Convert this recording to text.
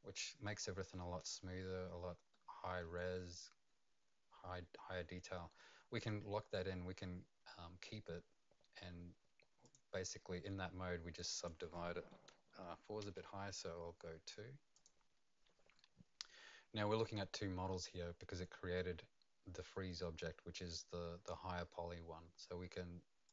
which makes everything a lot smoother, a lot high res, higher detail. We can lock that in, we can keep it, and basically in that mode we just subdivide it. 4 is a bit high, so I'll go 2. Now we're looking at 2 models here because it created the freeze object, which is the higher poly one. So we can